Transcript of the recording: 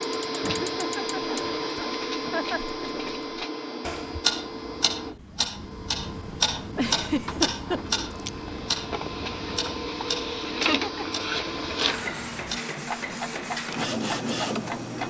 (no speech)